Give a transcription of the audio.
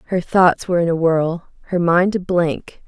Her thoughts were in a whirl, her mind a blank.